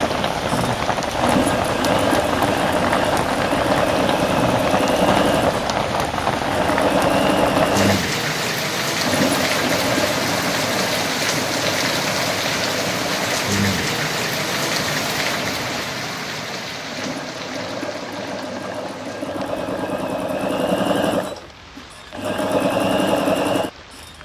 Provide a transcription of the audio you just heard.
(no speech)